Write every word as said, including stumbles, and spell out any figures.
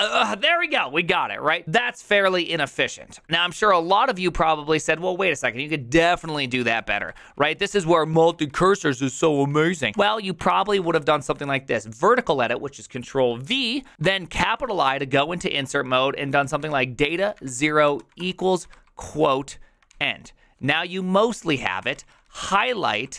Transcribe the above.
Uh, there we go. We got it, right? That's fairly inefficient. Now, I'm sure a lot of you probably said, well, wait a second. You could definitely do that better, right? This is where multi-cursors is so amazing. Well, you probably would have done something like this. Vertical edit, which is Control V, then capital I to go into insert mode and done something like data zero equals quote end. Now you mostly have it. Highlight